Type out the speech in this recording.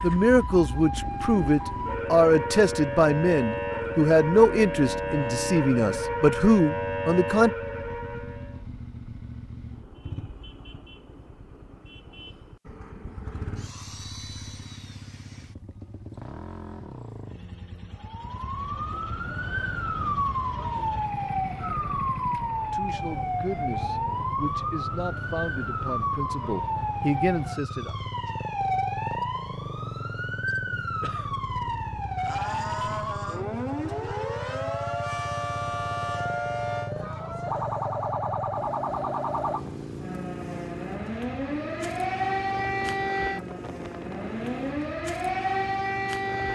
The miracles which prove it are attested by men who had no interest in deceiving us, but who, on the contrary, goodness, which is not founded upon principle. He again insisted on